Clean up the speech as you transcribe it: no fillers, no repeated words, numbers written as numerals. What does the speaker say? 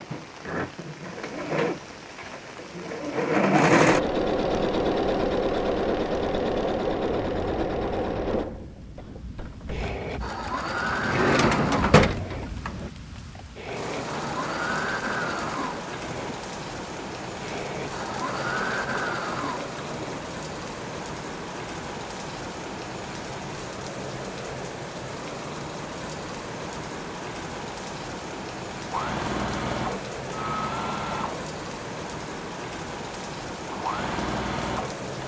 (no speech)